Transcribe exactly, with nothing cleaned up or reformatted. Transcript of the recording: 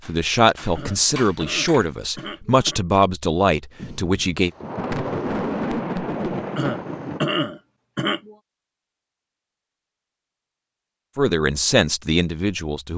for the shot fell considerably short of us, much to Bob's delight, to which he gave... further incensed the individuals to